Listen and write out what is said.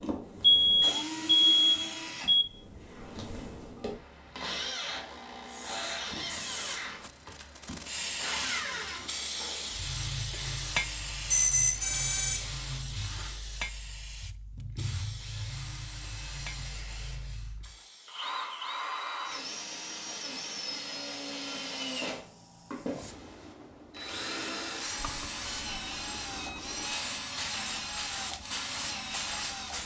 (no speech)